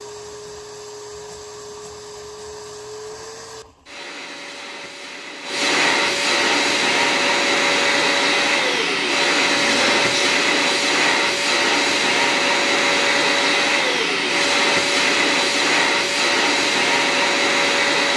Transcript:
(no speech)